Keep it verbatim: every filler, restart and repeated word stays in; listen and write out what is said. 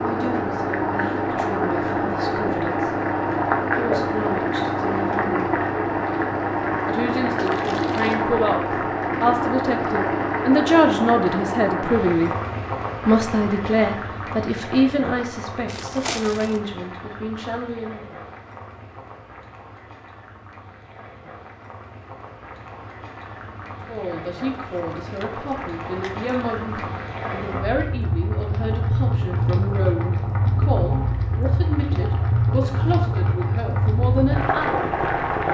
I don't betray my father's confidence. He was obliged to inform me." "At whose instance was the train put up?" asked the detective, and the Judge nodded his head approvingly. "Must I declare that if even I suspect such an arrangement between Shanley and..." "All that he called at her apartment in the Via Margherita on the very evening of her departure from Rome. Called, Ruff admitted, was closeted with her for more than an hour.